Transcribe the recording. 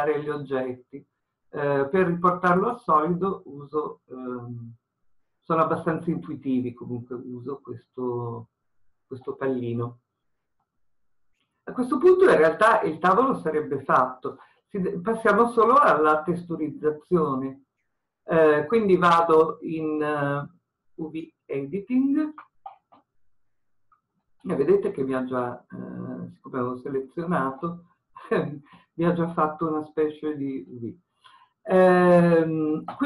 gli oggetti. Per riportarlo a solido sono abbastanza intuitivi, comunque uso questo pallino. A questo punto in realtà il tavolo sarebbe fatto, passiamo solo alla testurizzazione. Quindi vado in UV Editing e vedete che mi ha già, siccome avevo selezionato, mi ha già fatto una specie di UV.